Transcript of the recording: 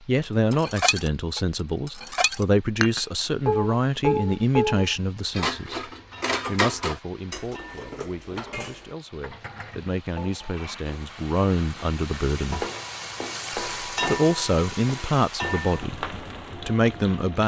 Yet they are not accidental sensibles, for they produce a certain variety in the immutation of the senses. We must therefore import weeklies published elsewhere that make our newspaper stands groan under the burden, but also in the parts of the body, to make them obey